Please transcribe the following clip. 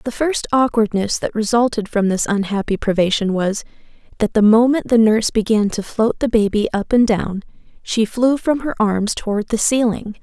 The first awkwardness that resulted from this unhappy privation was that the moment the nurse began to float the baby up and down, she flew from her arms toward the ceiling,